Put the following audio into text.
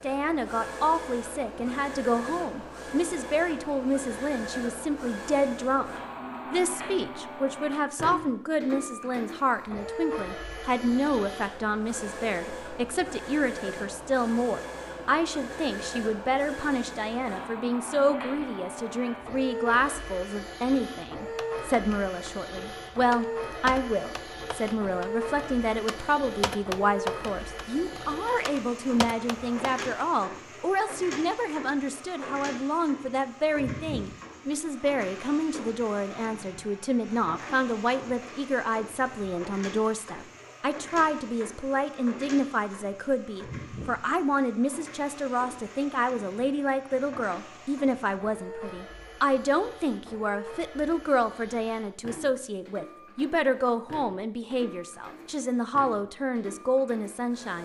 Diana got awfully sick and had to go home. Mrs. Barry told Mrs. Lynde she was simply dead drunk. This speech, which would have softened good Mrs. Lynde's heart in a twinkling, had no effect on Mrs. Baird, except to irritate her still more. I should think she would better punish Diana for being so greedy as to drink 3 glassfuls of anything, said Marilla shortly. Well, I will, said Marilla, reflecting that it would probably be the wiser course. You are able to imagine things after all, or else you'd never have understood how I've longed for that very thing. Mrs. Barry, coming to the door in answer to a timid knock, found a white-lipped, eager-eyed suppliant on the doorstep. I tried to be as polite and dignified as I could be, for I wanted Mrs. Chester Ross to think I was a ladylike little girl, even if I wasn't pretty. I don't think you are a fit little girl for Diana to associate with. You better go home and behave yourself. Which is in the hollow turned as golden as sunshine.